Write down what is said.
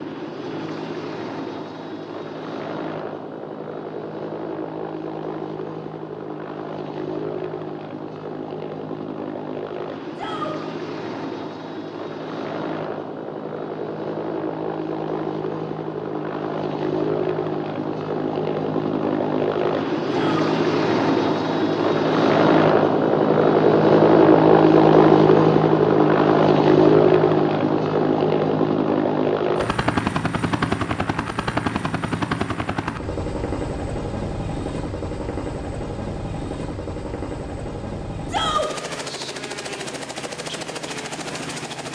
(no speech)